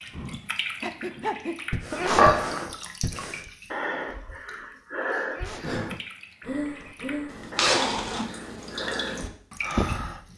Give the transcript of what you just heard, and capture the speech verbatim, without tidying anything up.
(no speech)